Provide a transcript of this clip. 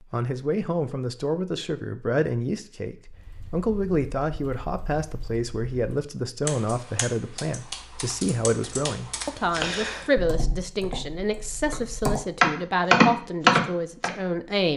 On his way home from the store with the sugar, bread, and yeast cake, Uncle Wiggily thought he would hop past the place where he had lifted the stone off the head of the plant to see how it was growing. At times, a frivolous distinction and excessive solicitude about it often destroys its own aim.